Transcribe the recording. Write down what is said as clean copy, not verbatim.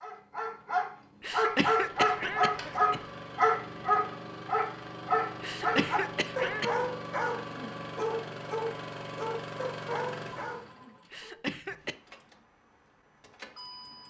(no speech)